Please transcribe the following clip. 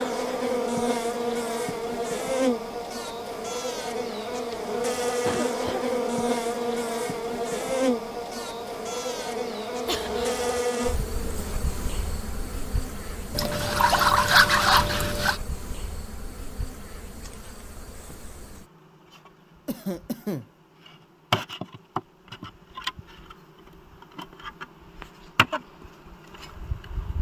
(no speech)